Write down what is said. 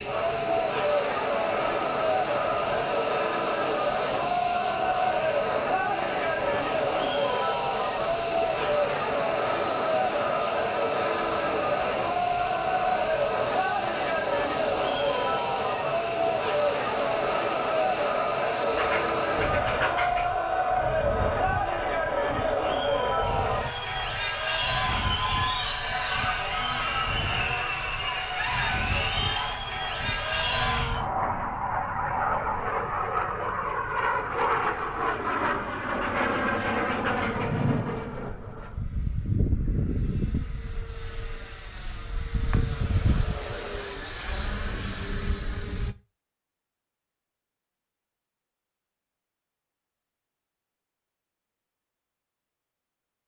(no speech)